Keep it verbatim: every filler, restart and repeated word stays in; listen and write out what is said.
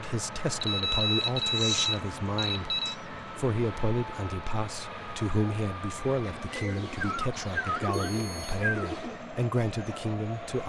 his testament upon the alteration of his mind. For he appointed Antipas, to whom he had before left the kingdom, to be tetrarch of Galilee and Perea, and granted the kingdom to